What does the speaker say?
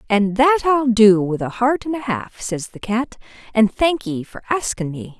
"And that I'll do with a heart and a half," says the cat, "and thank ye for asking me."